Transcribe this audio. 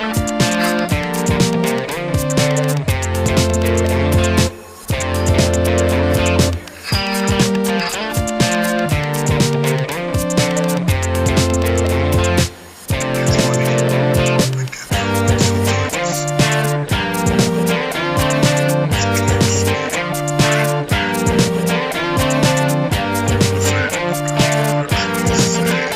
(no speech)